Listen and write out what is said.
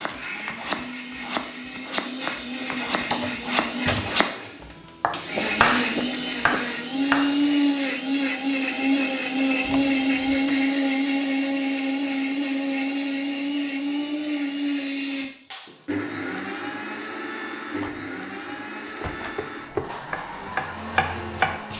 (no speech)